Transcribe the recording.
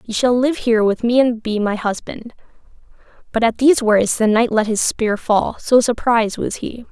You shall live here with me and be my husband." But at these words the knight let his spear fall, so surprised was he.